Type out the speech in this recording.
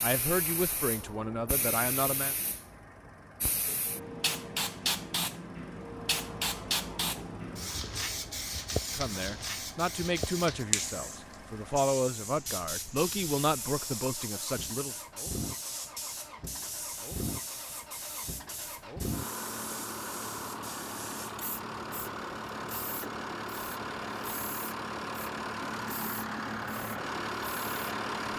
I have heard you whispering to one another that I am not a man. Come there, not to make too much of yourselves. For the followers of Utgard, Loki will not brook the boasting of such little...